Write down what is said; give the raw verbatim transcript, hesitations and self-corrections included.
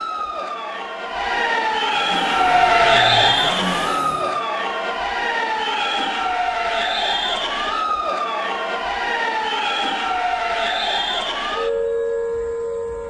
(no speech)